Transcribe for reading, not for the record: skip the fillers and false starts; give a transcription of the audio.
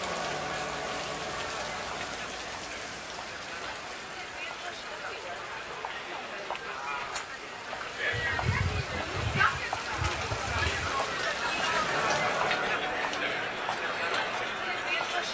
(no speech)